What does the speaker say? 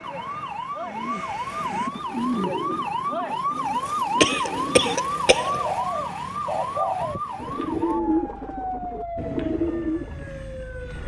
(no speech)